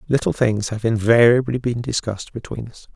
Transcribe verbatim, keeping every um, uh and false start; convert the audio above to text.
Little things have invariably been discussed between us.